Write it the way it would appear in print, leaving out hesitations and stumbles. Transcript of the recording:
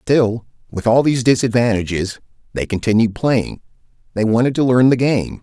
Still, with all these disadvantages, they continued playing. They wanted to learn the game.